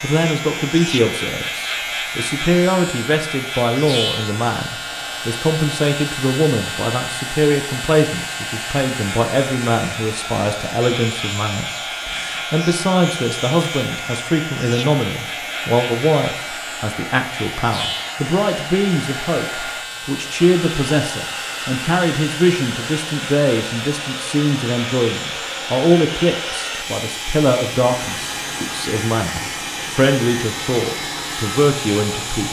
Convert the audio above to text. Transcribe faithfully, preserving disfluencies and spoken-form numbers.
But then, as Doctor Beattie observes, the superiority vested by law in the man is compensated to the woman by that superior complaisance which is paid them by every man who aspires to elegance of manners. And besides this, the husband has frequently the nominal, while the wife has the actual power. The bright beams of hope which cheered the possessor and carried his vision to distant days and distant scenes of enjoyment are all eclipsed by this pillar of darkness of man, friendly to thought, to virtue and to peace.